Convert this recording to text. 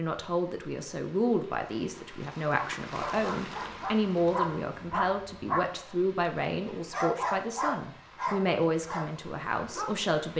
We're not told that we are so ruled by these that we have no action of our own, any more than we are compelled to be wet through by rain or scorched by the sun. We may always come into a house or shelter